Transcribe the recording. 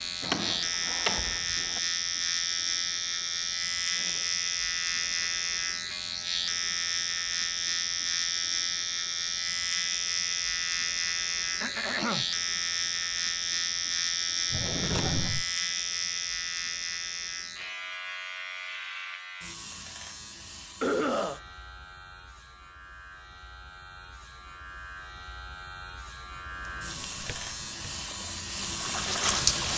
(no speech)